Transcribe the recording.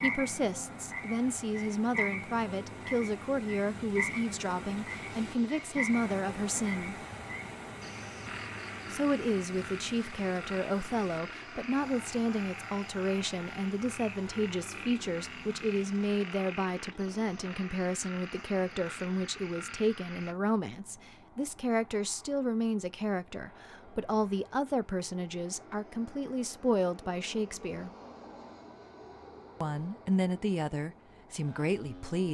He persists, then sees his mother in private, kills a courtier who was eavesdropping, and convicts his mother of her sin. So it is with the chief character, Othello, but notwithstanding its alteration and the disadvantageous features which it is made thereby to present in comparison with the character from which it was taken in the romance, this character still remains a character, but all the other personages are completely spoiled by Shakespeare. One, and then at the other, seem greatly pleased